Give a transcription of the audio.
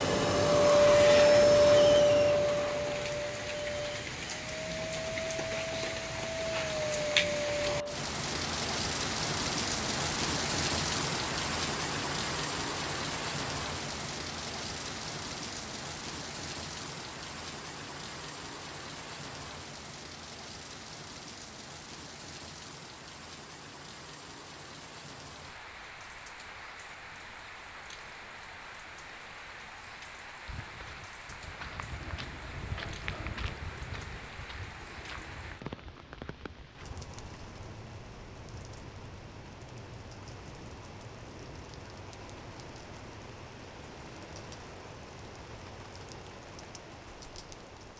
(no speech)